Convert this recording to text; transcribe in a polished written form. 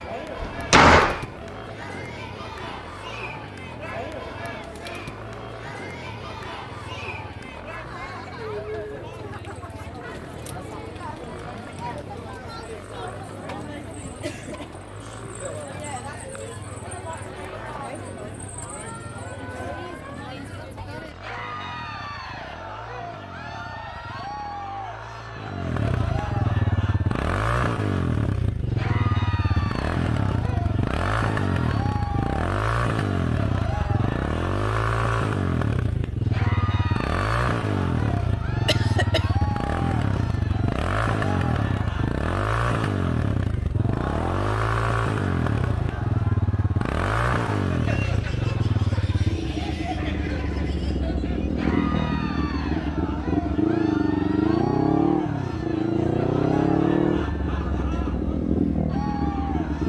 (no speech)